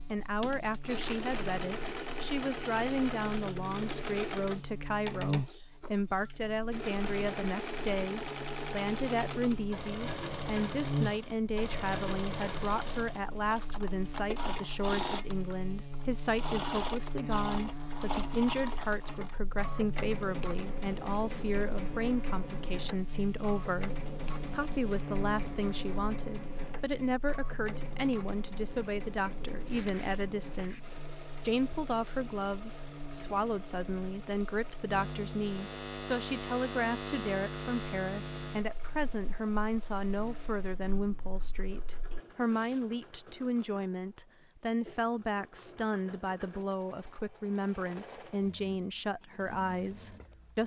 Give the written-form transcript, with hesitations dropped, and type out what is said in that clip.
An hour after she had read it, she was driving down the long straight road to Cairo, embarked at Alexandria the next day, landed at Brindisi, and this night and day travelling had brought her at last within sight of the shores of England. His sight was hopelessly gone, but the injured parts were progressing favourably, and all fear of brain complication seemed over. Coffee was the last thing she wanted, but it never occurred to anyone to disobey the doctor, even at a distance. Jane pulled off her gloves, swallowed suddenly, then gripped the doctor's knee. So she telegraphed to Derek from Paris, and at present her mind saw no further than Wimpole Street. Her mind leaped to enjoyment, then fell back stunned by the blow of quick remembrance, and Jane shut her eyes.